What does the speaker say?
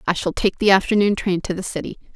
I shall take the afternoon train to the city.